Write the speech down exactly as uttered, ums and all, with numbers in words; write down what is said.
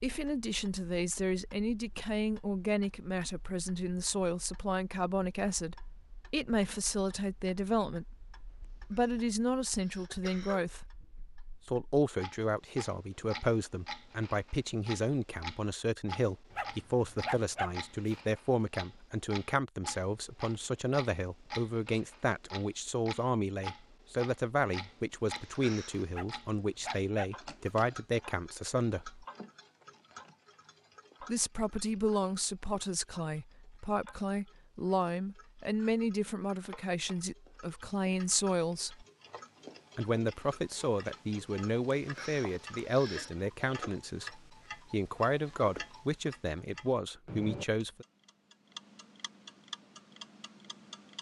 If in addition to these there is any decaying organic matter present in the soil supplying carbonic acid, it may facilitate their development, but it is not essential to their growth. Saul also drew out his army to oppose them, and by pitching his own camp on a certain hill, he forced the Philistines to leave their former camp and to encamp themselves upon such another hill over against that on which Saul's army lay, so that a valley, which was between the two hills on which they lay, divided their camps asunder. This property belongs to potter's clay, pipe clay, lime, and many different modifications of clay in soils. And when the prophet saw that these were no way inferior to the eldest in their countenances, he inquired of God which of them it was whom he chose for